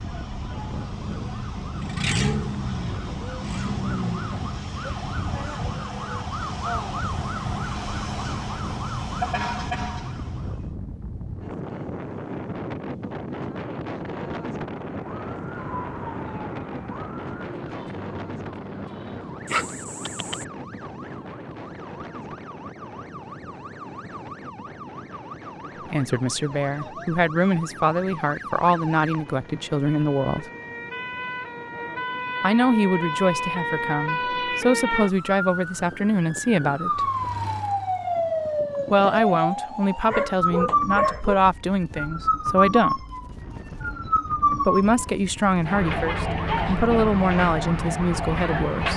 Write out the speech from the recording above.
answered Mr. Bear, who had room in his fatherly heart for all the naughty, neglected children in the world. I know he would rejoice to have her come, so suppose we drive over this afternoon and see about it. Well, I won't, only Papa tells me not to put off doing things, so I don't. But we must get you strong and hearty first, and put a little more knowledge into this musical head of yours.